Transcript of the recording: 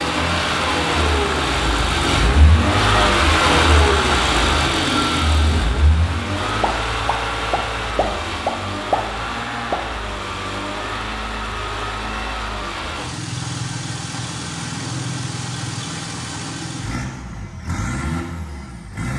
(no speech)